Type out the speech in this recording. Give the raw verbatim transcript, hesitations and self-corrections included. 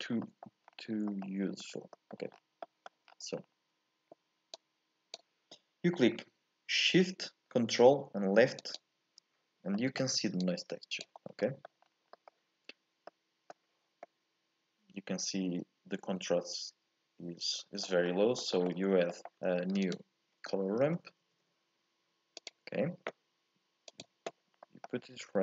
too too useful. Okay, so you click Shift, Control, and left, and you can see the noise texture. Okay, you can see the contrast is is very low, so you have a new color ramp. Okay, you put it right.